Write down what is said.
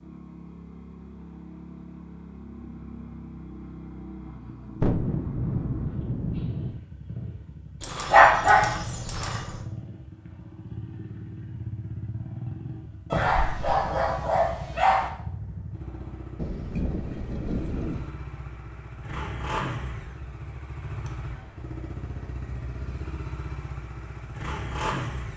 (no speech)